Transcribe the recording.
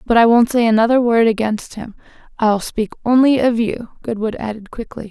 But I won't say another word against him. I'll speak only of you," Goodwood added quickly.